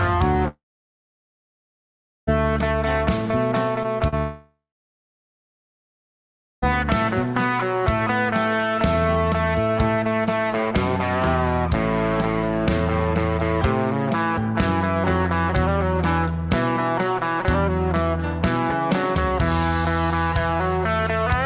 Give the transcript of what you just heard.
(no speech)